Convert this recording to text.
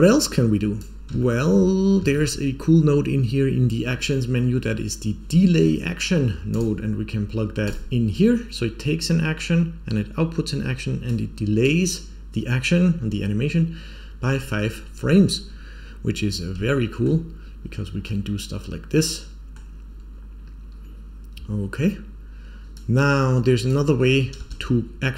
What else can we do? Well, there's a cool node in here in the actions menu that is the delay action node, and we can plug that in here. So it takes an action and it outputs an action and it delays the action and the animation by 5 frames, which is very cool because we can do stuff like this. Okay, now there's another way to